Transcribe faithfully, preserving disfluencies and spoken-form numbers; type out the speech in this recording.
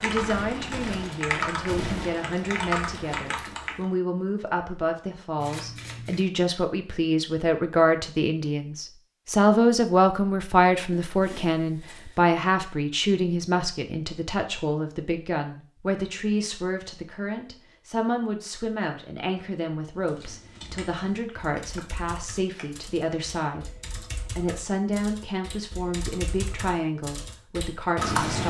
We design to remain here until we can get a hundred men together, when we will move up above the falls and do just what we please without regard to the Indians. Salvos of welcome were fired from the fort cannon by a half-breed shooting his musket into the touch-hole of the big gun. Where the trees swerved to the current, someone would swim out and anchor them with ropes till the hundred carts had passed safely to the other side. And at sundown, camp was formed in a big triangle with the carts on the stop.